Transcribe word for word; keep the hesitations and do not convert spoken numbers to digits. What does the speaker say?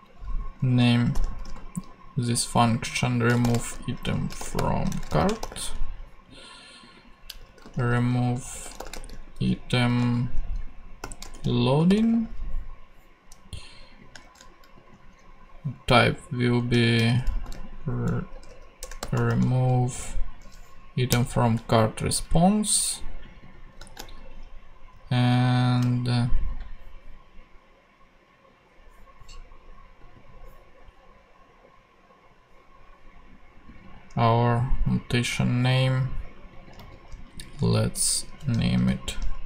name this function remove item from cart, remove item loading, type will be re remove item from cart response, and uh, our mutation name, let's name it